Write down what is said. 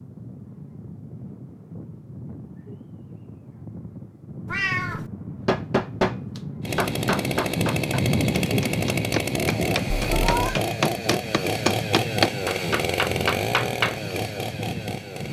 (no speech)